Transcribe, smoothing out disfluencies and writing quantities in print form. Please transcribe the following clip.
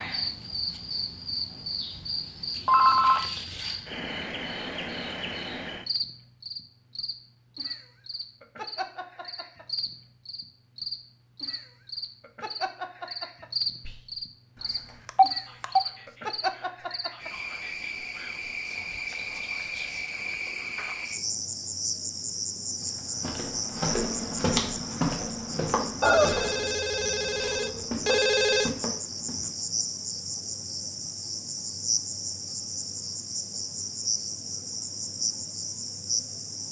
(no speech)